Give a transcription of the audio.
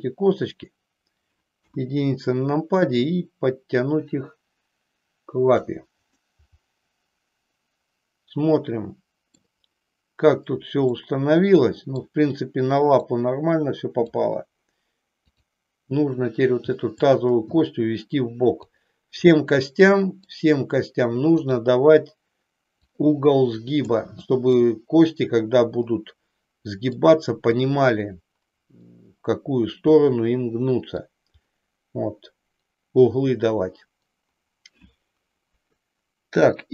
эти косточки, единицы на нампаде, и подтянуть их к лапе. Смотрим, как тут все установилось. Ну, в принципе, на лапу нормально все попало. Нужно теперь вот эту тазовую кость увести в бок. Всем костям нужно давать угол сгиба, чтобы кости, когда будут сгибаться, понимали, в какую сторону им гнуться. Вот, углы давать. Так.